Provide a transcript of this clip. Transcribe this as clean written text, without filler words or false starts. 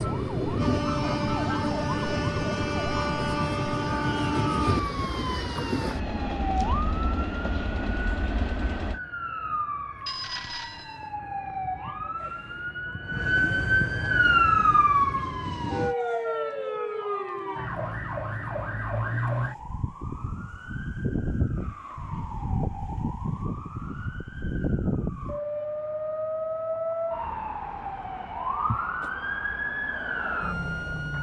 (no speech)